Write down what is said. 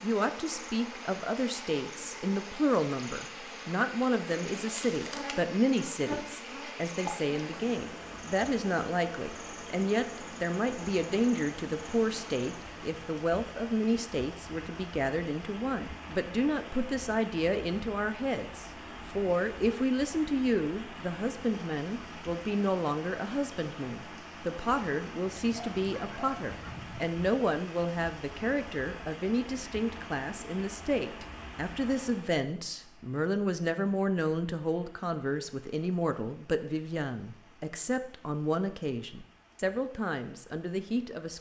You ought to speak of other states in the plural number. Not one of them is a city, but many cities, as they say in the game. That is not likely, and yet there might be a danger to the poor state if the wealth of many states were to be gathered into one. But do not put this idea into our heads, for if we listen to you, the husbandman will be no longer a husbandman, the potter will cease to be a potter, and no one will have the character of any distinct class in the state. After this event, Merlin was never more known to hold converse with any mortal but Viviane, except on one occasion. Several times, under the heat of a